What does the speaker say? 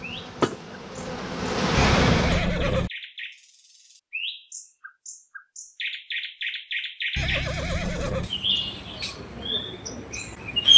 (no speech)